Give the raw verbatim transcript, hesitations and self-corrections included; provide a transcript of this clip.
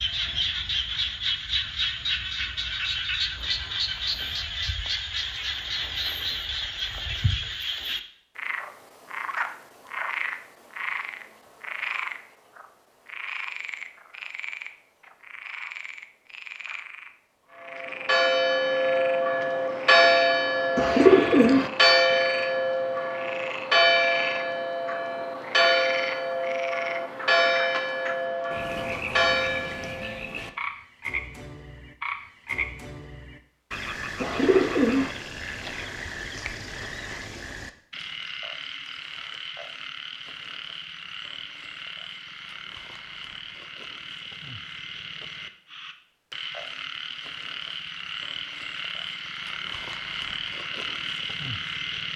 (no speech)